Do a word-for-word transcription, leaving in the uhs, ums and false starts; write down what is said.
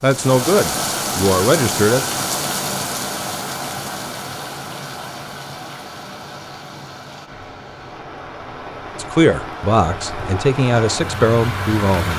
That's no good. You are registered at... It's clear. Box and taking out a six-barreled revolver.